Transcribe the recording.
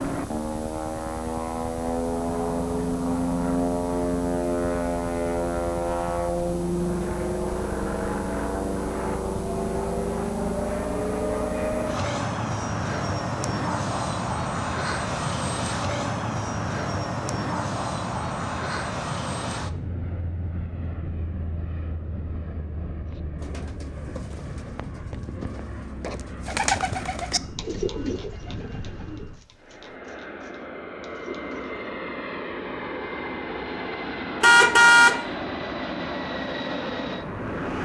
(no speech)